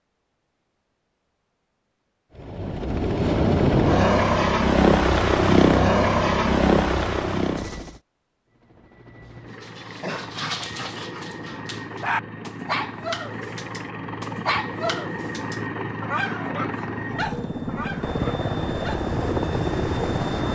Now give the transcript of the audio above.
(no speech)